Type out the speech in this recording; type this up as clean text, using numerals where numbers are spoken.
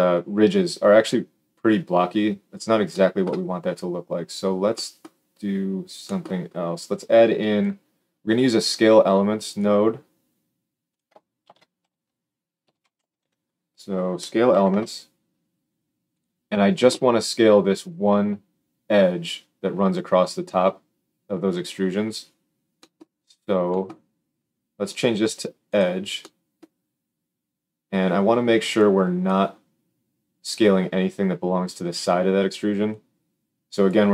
ridges are actually pretty blocky. It's not exactly what we want that to look like. So let's do something else. Let's add in, we're going to use a scale elements node. So scale elements, and I just want to scale this one edge that runs across the top of those extrusions. So let's change this to edge, and I want to make sure we're not scaling anything that belongs to the side of that extrusion. So again,